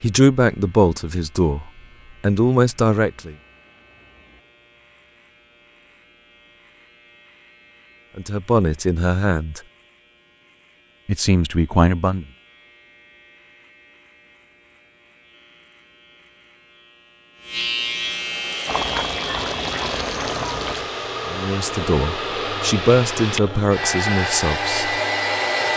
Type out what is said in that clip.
He drew back the bolt of his door, and almost directly, and her bonnet in her hand. It seems to be quite abundant. Nearest the door, she burst into a paroxysm of sobs.